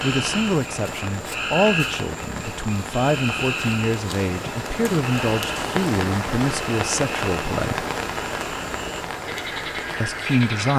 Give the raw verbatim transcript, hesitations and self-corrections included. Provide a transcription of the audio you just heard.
With a single exception, all the children between five and fourteen years of age appear to have indulged freely in promiscuous sexual play. As keen desire